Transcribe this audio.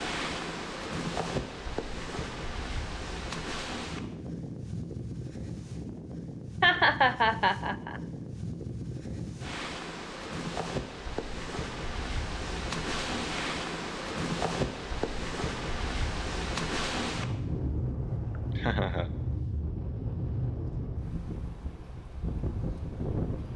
(no speech)